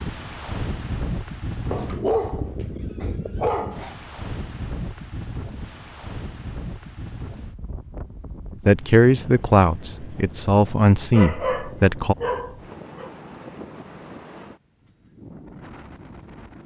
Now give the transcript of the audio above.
that carries the clouds, itself unseen, that calls